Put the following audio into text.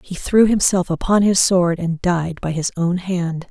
he threw himself upon his sword and died by his own hand.